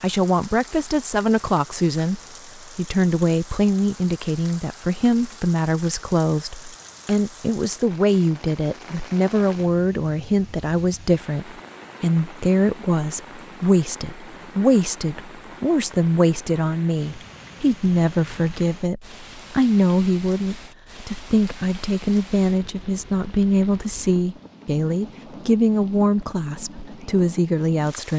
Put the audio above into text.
"I shall want breakfast at 7 o'clock, Susan." He turned away, plainly indicating that for him the matter was closed. "And it was the way you did it, with never a word or a hint that I was different. And there it was, wasted, worse than wasted on me. He'd never forgive it. I know he wouldn't. To think I'd taken advantage of his not being able to see," gaily, giving a warm clasp to his eagerly outstretched